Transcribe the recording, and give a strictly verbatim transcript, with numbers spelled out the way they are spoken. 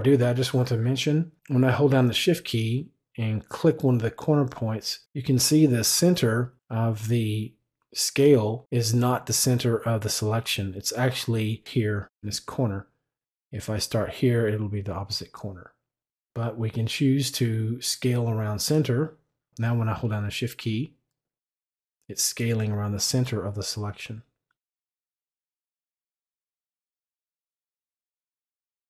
do that, I just want to mention, when I hold down the Shift key and click one of the corner points, you can see the center of the scale is not the center of the selection. It's actually here in this corner. If I start here, it'll be the opposite corner. But we can choose to scale around center. Now when I hold down the Shift key, it's scaling around the center of the selection.